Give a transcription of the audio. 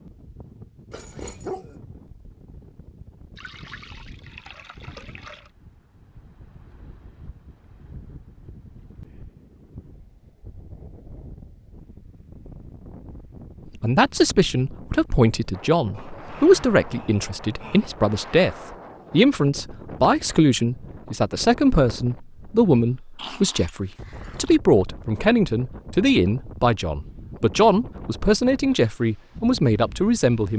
And that suspicion would have pointed to John, who was directly interested in his brother's death. The inference, by exclusion, is that the second person, the woman, was Geoffrey, to be brought from Kennington to the inn by John. But John was personating Geoffrey and was made up to resemble him